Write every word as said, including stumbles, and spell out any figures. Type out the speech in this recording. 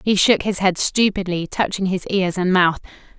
He shook his head stupidly, touching his ears and mouth.